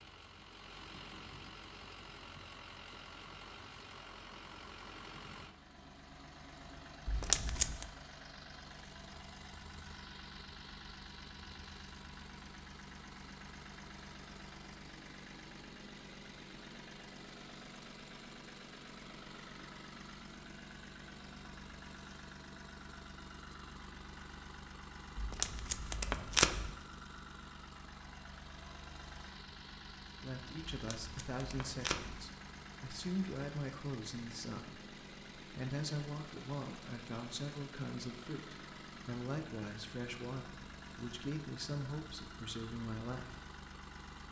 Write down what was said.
Left each of us 1,000 seconds. I soon dried my clothes in the sun, and as I walked along I found several kinds of fruit, and likewise fresh water, which gave me some hopes of preserving my life.